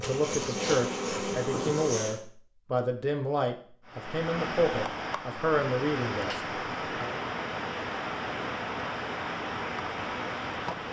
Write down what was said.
to look at the church, I became aware, by the dim light of him in the pulpit, of her in the reading desk.